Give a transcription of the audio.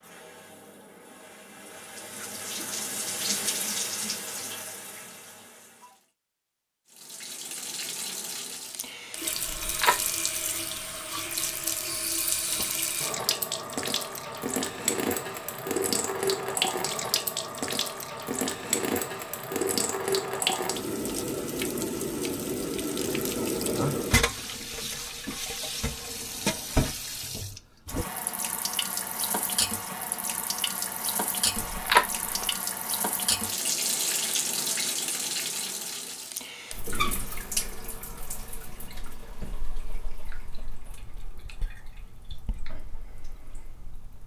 (no speech)